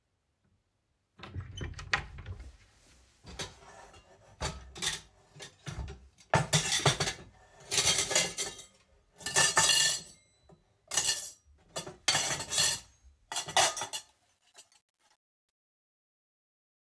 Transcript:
(no speech)